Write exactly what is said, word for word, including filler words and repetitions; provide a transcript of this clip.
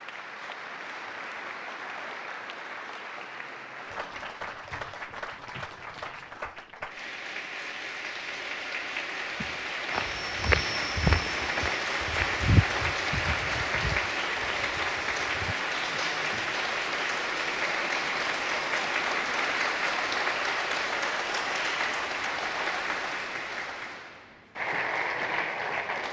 (no speech)